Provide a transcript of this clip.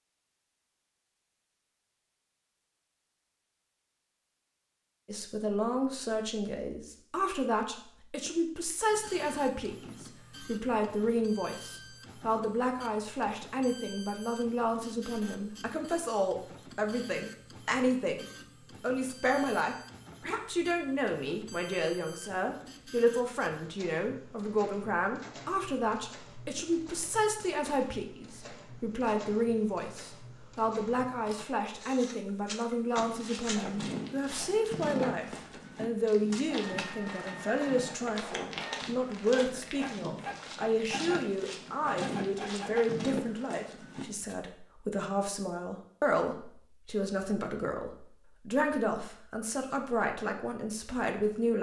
With a long, searching gaze. After that, it shall be precisely as I please, replied the ringing voice, while the black eyes flashed anything but loving glances upon him. I confess all, everything, anything. Only spare my life. Perhaps you don't know me, my dear young sir, your little friend, you know, of the Golden Crown. After that, it shall be precisely as I please, replied the ringing voice, while the black eyes flashed anything but loving glances upon him. You have saved my life, and though you may think that a valueless trifle, not worth speaking of, I assure you I view it in a very different light, she said, with a half-smile. Girl, she was nothing but a girl, drank it off, and sat upright like one inspired with new life.